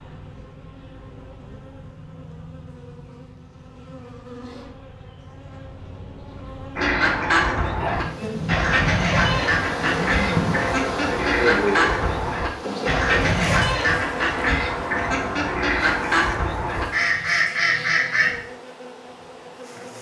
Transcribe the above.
(no speech)